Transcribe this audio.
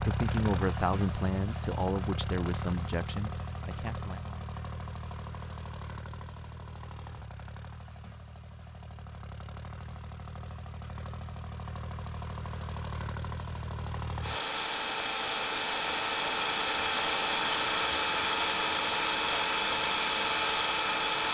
After thinking over 1,000 plans, to all of which there was some objection, I cast my eye.